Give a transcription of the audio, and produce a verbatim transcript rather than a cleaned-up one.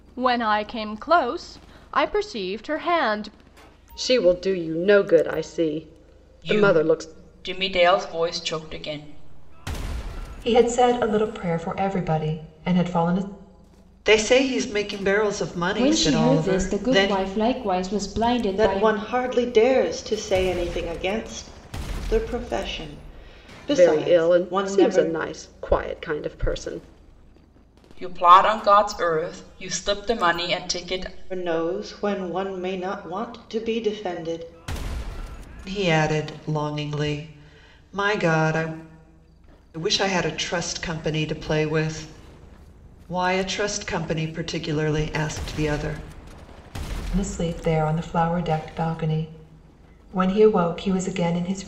When I came close, I perceived her hand. She will do you no good, I see. The you. mother looks... Jimmy Dale's voice choked again. He had said a little prayer for everybody, and had fallen asleep. They say he's making barrels of money, when said Oliver. When she heard this, the good then wife likewise was blinded that by... That one hardly dares to say anything against the profession. Besides, very ill, and one seems never... a nice, quiet kind of person. You plod on God's earth, you slip the money and take it... knows when one may not want to be defended. He added, longingly, my God, I, I wish I had a trust company to play with. Why a trust company particularly? Asked the other. Asleep there on the flower-decked balcony. When he awoke, he was again in his